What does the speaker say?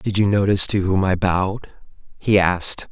Did you notice to whom I bowed? He asked.